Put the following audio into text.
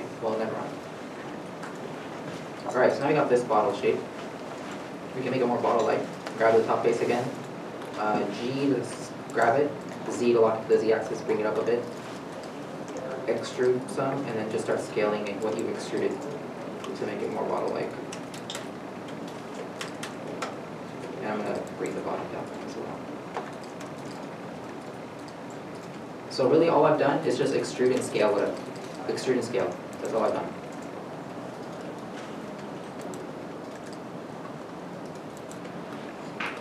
Well, never mind. Alright, so now we got this bottle shape. We can make it more bottle-like. Grab the top face again. G to grab it. Z to lock it to the Z-axis, bring it up a bit. Extrude some, and then just start scaling what you've extruded to make it more bottle-like. And I'm going to bring the bottom down as well. So really all I've done is just extrude and scale with it. Extrude and scale. That's all I've done.